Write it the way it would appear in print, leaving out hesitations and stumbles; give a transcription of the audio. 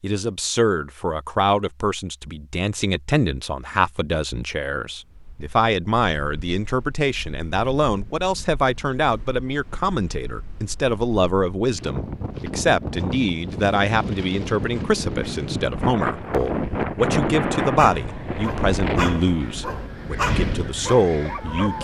It is absurd for a crowd of persons to be dancing attendance on half a dozen chairs. If I admire the interpretation and that alone, what else have I turned out but a mere commentator instead of a lover of wisdom? Except, indeed, that I happen to be interpreting Chrysippus instead of Homer. What you give to the body, you presently lose. What you give to the soul, you